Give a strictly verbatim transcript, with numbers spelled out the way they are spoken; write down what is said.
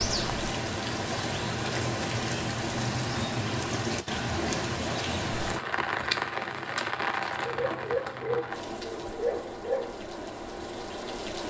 (no speech)